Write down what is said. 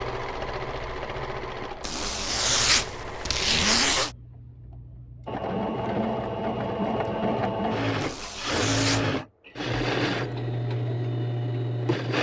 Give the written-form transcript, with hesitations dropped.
(no speech)